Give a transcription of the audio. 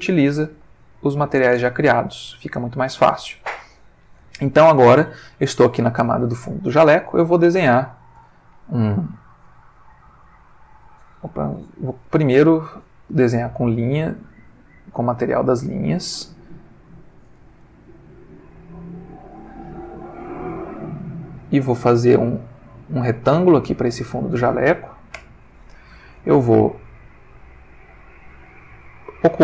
utiliza os materiais já criados, fica muito mais fácil. Então agora eu estou aqui na camada do fundo do jaleco, eu vou desenhar vou primeiro desenhar com linha, com material das linhas. E vou fazer um retângulo aqui para esse fundo do jaleco. Eu vou